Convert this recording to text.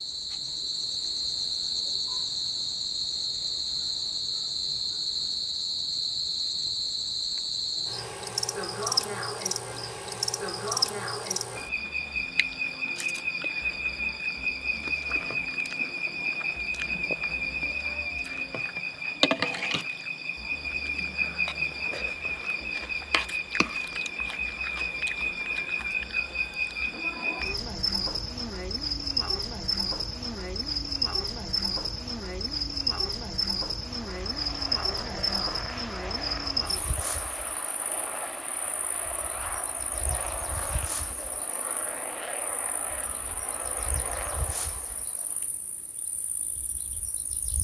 (no speech)